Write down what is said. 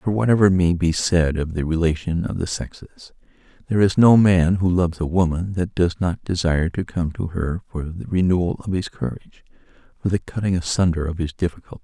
For whatever may be said of the relation of the sexes, there is no man who loves a woman that does not desire to come to her for the renewal of his courage, for the cutting asunder of his difficulties.